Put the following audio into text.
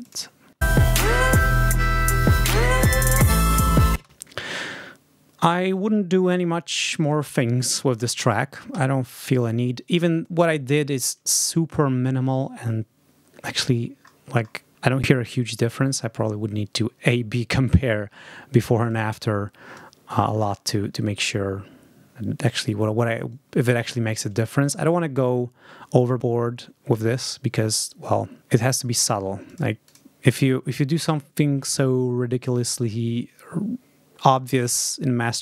I wouldn't do any much more things with this track. I don't feel a need. Even what I did is super minimal, and actually, like, I don't hear a huge difference. I probably would need to A/B compare before and after a lot to make sure actually if it actually makes a difference. I don't want to go overboard with this because, well, it has to be subtle. Like, if you do something so ridiculously obvious in mass